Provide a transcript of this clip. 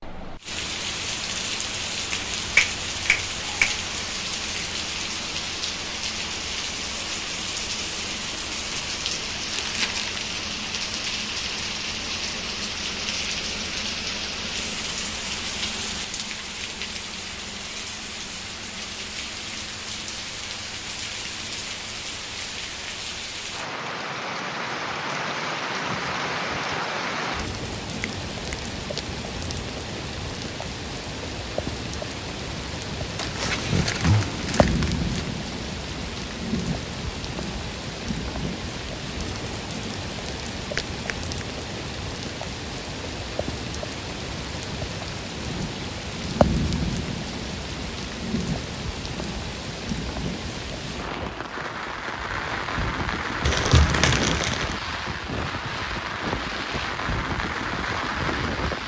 (no speech)